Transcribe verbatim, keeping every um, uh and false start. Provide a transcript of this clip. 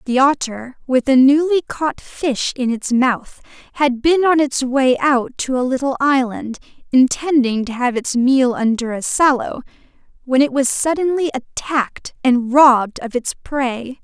The otter, with a newly caught fish in its mouth, had been on its way out to a little island, intending to have its meal under a sallow, when it was suddenly attacked and robbed of its prey.